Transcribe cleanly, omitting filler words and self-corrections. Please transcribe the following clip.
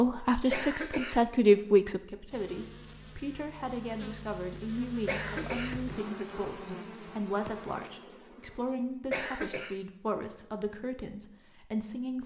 After 6 consecutive weeks of captivity, Peter had again discovered a new means of unloosing his bolts, and was at large, exploring the tapestry forest of the curtains and singing